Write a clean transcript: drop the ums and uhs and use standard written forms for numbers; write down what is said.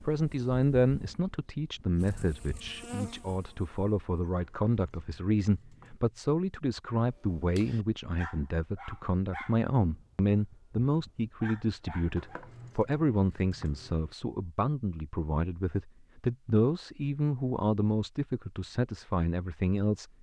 Present design, then, is not to teach the method which each ought to follow for the right conduct of his reason, but solely to describe the way in which I have endeavored to conduct my own. Men, the most equally distributed, for everyone thinks himself so abundantly provided with it, that those even who are the most difficult to satisfy in everything else